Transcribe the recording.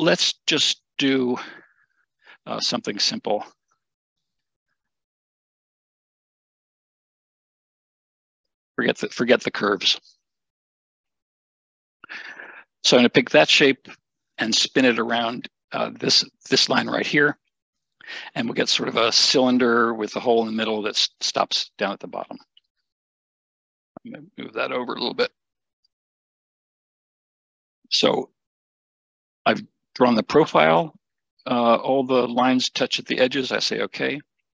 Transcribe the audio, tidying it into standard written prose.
let's just do something simple. Forget the curves. So I'm going to pick that shape and spin it around this line right here. And we'll get sort of a cylinder with a hole in the middle that stops down at the bottom. I'm going to move that over a little bit. So I've drawn the profile. All the lines touch at the edges. I say OK.